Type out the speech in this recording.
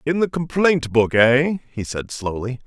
"In the complaint book, eh?" he said slowly.